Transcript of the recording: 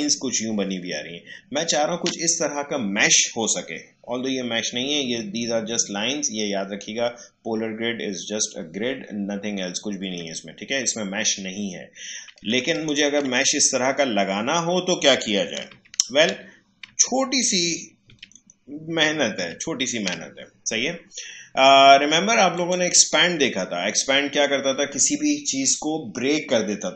कुछ यूं बनी भी आ रही हैं। मैं चाह रहा हूँ कुछ इस तरह का मैश हो सके, ऑल्दो ये मैश नहीं है, ये दीज आर जस्ट लाइंस। ये याद रखिएगा, polar grid is just a grid, nothing else, कुछ भी नहीं है इसमें, ठीक है, इसमें मैश नहीं है। लेकिन मुझे अगर मैश इस तरह का लगाना हो तो क्या किया जाए? वेल, छोटी सी मेहनत है, छोटी सी मेहनत है, सही है। रिमेंबर आप लोगों ने एक्सपैंड देखा था। एक्सपैंड क्या करता था? किसी भी चीज को ब्रेक कर देता था।